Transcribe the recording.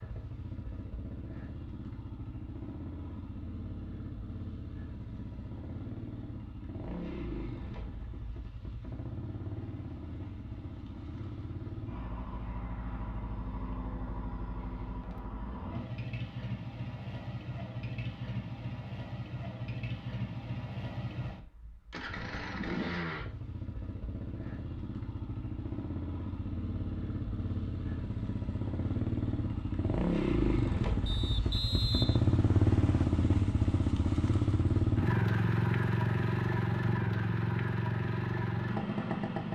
(no speech)